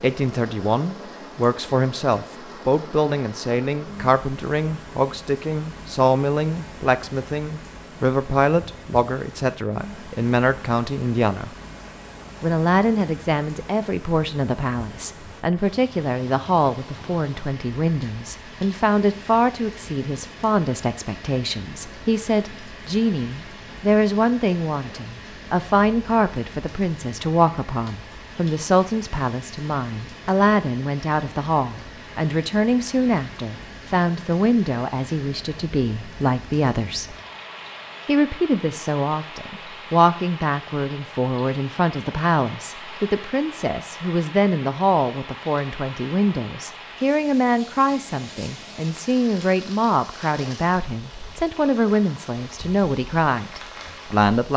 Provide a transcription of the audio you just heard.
1831, works for himself: boat building and sailing, carpentering, hog sticking, sawmilling, blacksmithing, river pilot, logger, etc. in Menard County, Indiana. When Aladdin had examined every portion of the palace, and particularly the hall with the 24 windows, and found it far to exceed his fondest expectations, he said, "Genie, there is one thing wanting, a fine carpet for the princess to walk upon." From the Sultan's palace to mine, Aladdin went out of the hall, and returning soon after, found the window as he wished it to be, like the others. He repeated this so often, walking backward and forward in front of the palace, that the princess, who was then in the hall with the 24 windows, hearing a man cry something, and seeing a great mob crowding about him, sent one of her women slaves to know what he cried. Land at